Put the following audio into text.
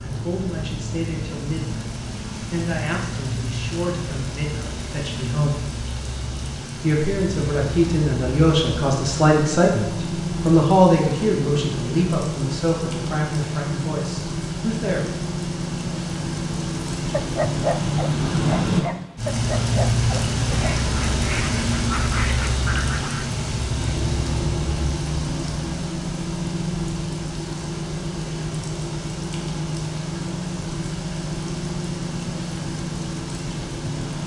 Golden let you stay there till midnight. And I asked him to be sure to come at midnight to fetch me home. The appearance of Rakitin and Alyosha caused a slight excitement. From the hall they could hear Yoshiko leap up from the sofa and cry in a frightened voice, "Who's there?"